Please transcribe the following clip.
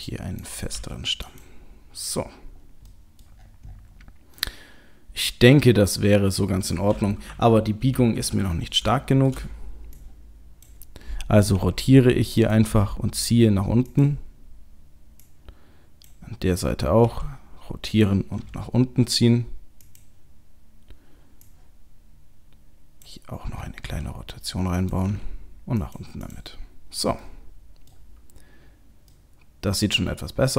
hier einen festeren Stamm. So. Ich denke, das wäre so ganz in Ordnung, aber die Biegung ist mir noch nicht stark genug. Also rotiere ich hier einfach und ziehe nach unten. An der Seite auch. Rotieren und nach unten ziehen. Hier auch noch eine kleine Rotation reinbauen und nach unten damit. So. Das sieht schon etwas besser aus.